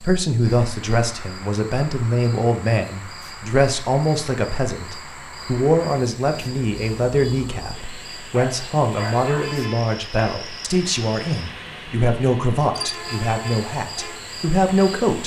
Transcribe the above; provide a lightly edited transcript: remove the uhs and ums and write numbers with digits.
The person who thus addressed him was a bent and lame old man, dressed almost like a peasant, who wore on his left knee a leather kneecap, whence hung a moderately large bell. "State you are in. You have no cravat, you have no hat, you have no coat,